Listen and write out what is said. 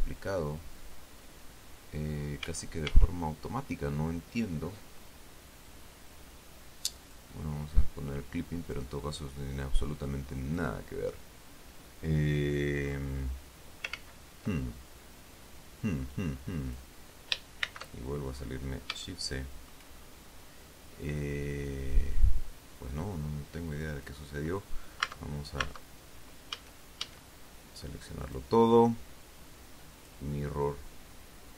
aplicado casi que de forma automática. No entiendo. Bueno, vamos a poner el clipping, pero en todo caso no tiene absolutamente nada que ver. Y vuelvo a salirme Shift C. Pues no tengo idea de qué sucedió. Vamos a seleccionarlo todo, mirror